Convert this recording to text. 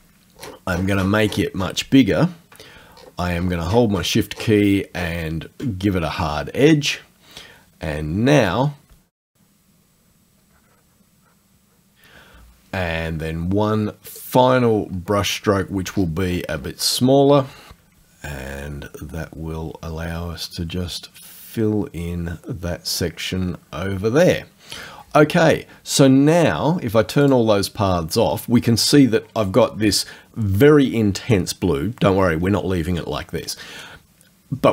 I'm going to make it much bigger. I am going to hold my shift key and give it a hard edge. And now, and then one final brush stroke, which will be a bit smaller, and that will allow us to just fill in that section over there. Okay, so now if I turn all those paths off, we can see that I've got this very intense blue. Don't worry, we're not leaving it like this. But